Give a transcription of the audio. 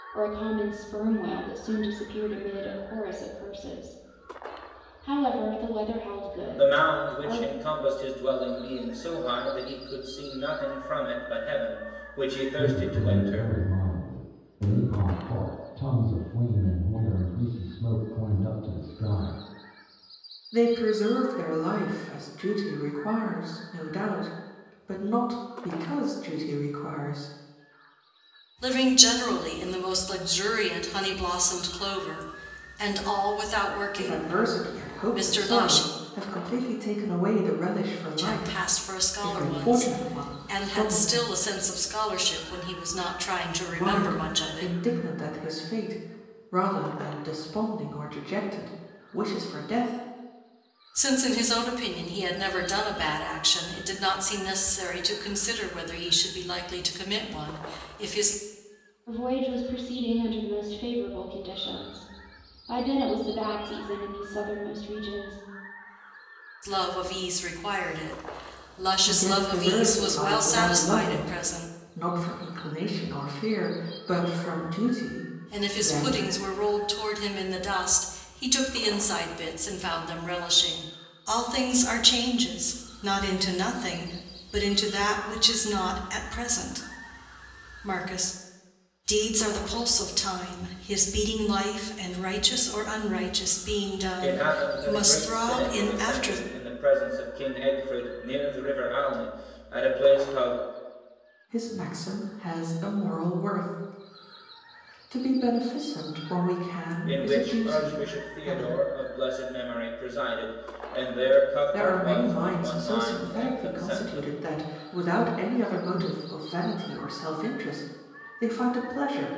or a common sperm whale that soon disappeared amid a chorus of curses. However, the weather held good. The mound which encompassed his dwelling being so high that he could see nothing from it but heaven, which he thirsted to enter. Beneath my heart, tongues of flame and whiter and greasy smoke climbed up to the sky. They preserve their life as duty requires, no doubt, but not because duty requires. Living generally in the most luxuriant honey-blossomed clover, and all without working. Adversity and hope Mr. Lush have completely taken away the relish for life. Jack passed for a scholar once, and had still a sense of scholarship when he was not trying to remember much of it. Indignant at his fate, rather than desponding or dejected, wishes for death. Since in his own opinion he had never done a bad action, it did not seem necessary to consider whether he should be likely to commit one if his voyage was proceeding under the most favorable conditions. By then it was the bad season in these southernmost regions. Love of ease required it. Lush's love of ease was well satisfied at present. Not from inclination or fear, but from duty. And if his puddings were rolled toward him in the dust, he took the inside bits and found them relishing. All things are changes, not into nothing, but into that which is not at present. Marcus. Deeds are the pulse of time, his beating life, and righteous or unrighteous being done must throb in after in the presence of King Egfrid near the river Alne, at a place called. His maxim has a moral worth. To be beneficent when we can, in which Archbishop Theodore of blessed memory presided, and there are many minds so synthetically constituted that, without any other motive of vanity or self-interest, they find a pleasure